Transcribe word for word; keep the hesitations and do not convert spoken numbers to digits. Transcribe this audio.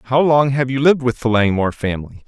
How long have you lived with the Langmore family?